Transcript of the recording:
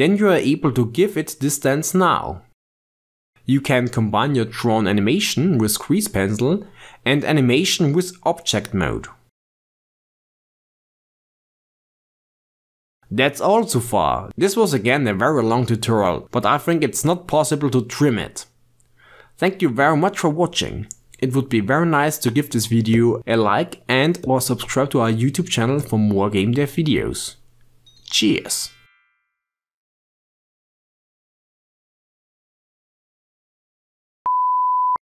then you are able to give it this stance now. You can combine your drawn animation with Grease Pencil and animation with object mode. That's all so far. This was again a very long tutorial, but I think it's not possible to trim it. Thank you very much for watching. It would be very nice to give this video a like and or subscribe to our YouTube channel for more game dev videos. Cheers!